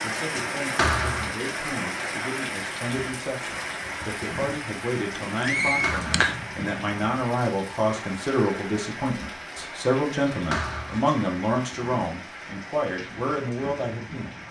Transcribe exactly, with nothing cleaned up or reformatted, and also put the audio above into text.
That the party had waited till nine o'clock and that my non-arrival caused considerable disappointment. Several gentlemen, among them Lawrence Jerome, inquired where in the world I had been.